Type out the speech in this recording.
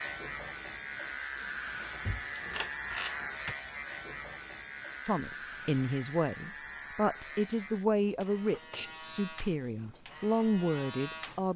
Thomas, in his way, but it is the way of a rich, superior, long-worded,